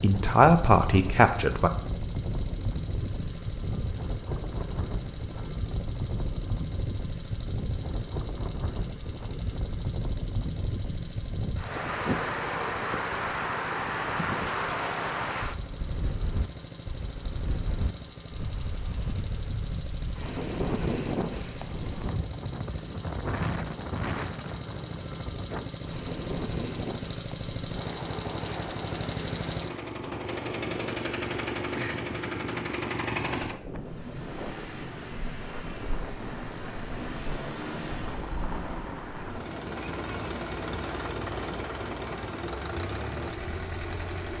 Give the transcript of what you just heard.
Entire party captured by...